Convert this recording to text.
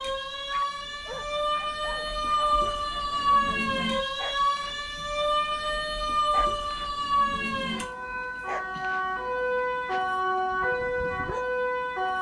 (no speech)